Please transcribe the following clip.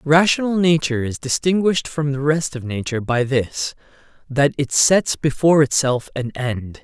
Rational nature is distinguished from the rest of nature by this, that it sets before itself an end.